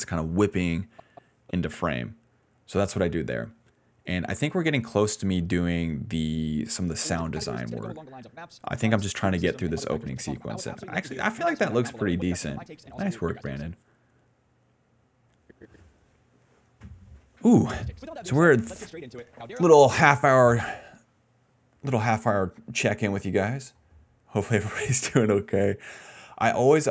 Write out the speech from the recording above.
kind of whipping into frame. So that's what I do there. And I think we're getting close to me doing some of the sound design work. I think I'm just trying to get through this opening sequence. And actually, I feel like that looks pretty decent. Nice work, Brandon. Ooh, so we're a little half hour check-in with you guys. Hopefully everybody's doing okay. I always